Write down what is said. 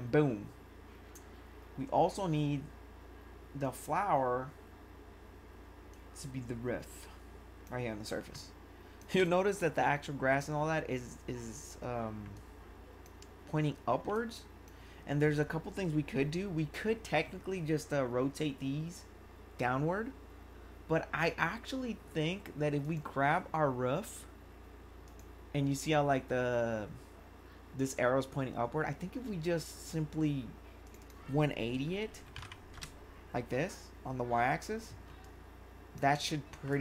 Boom. We also need the flower to be the riff right here on the surface. You'll notice that the actual grass and all that is pointing upwards. And there's a couple things we could do. We could technically just rotate these downward. But I actually think that if we grab our roof, and you see how like this arrow is pointing upward, I think if we just simply 180 it like this on the y-axis, that should pretty